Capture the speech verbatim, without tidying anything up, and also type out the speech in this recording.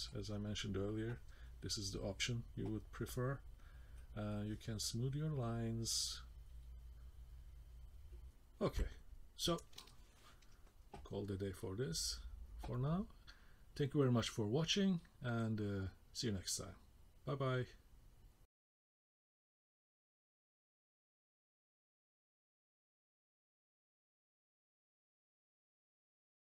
as I mentioned earlier, this is the option you would prefer. Uh, you can smooth your lines. Okay, so call it a day for this for now. Thank you very much for watching, and uh, see you next time. Bye bye.